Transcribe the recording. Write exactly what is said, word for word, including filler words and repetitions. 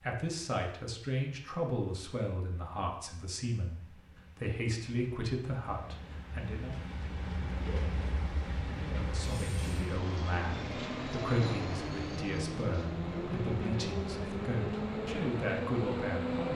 At this sight a strange trouble swelled in the hearts of the seamen. They hastily quitted the hut, and in a the sobbing of the old man, the croakings of the deer spur, and the bleatings of the goat, showed that good or bad